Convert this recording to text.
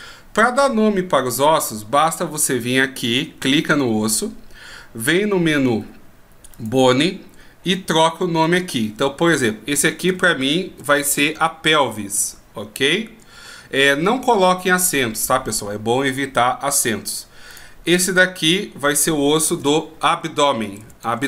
Para dar nome para os ossos, basta você vir aqui, clica no osso, vem no menu Bone e troca o nome aqui. Então, por exemplo, esse aqui para mim vai ser a pelvis, ok? Não coloquem acentos, tá, pessoal? É bom evitar acentos. Esse daqui vai ser o osso do abdômen.